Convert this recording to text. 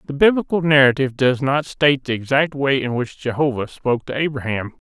The biblical narrative does not state the exact way in which Jehovah spoke to Abraham,